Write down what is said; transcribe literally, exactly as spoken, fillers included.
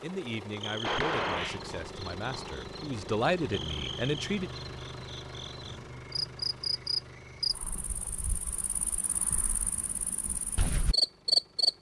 In the evening, I reported my success to my master, who was delighted in me and entreated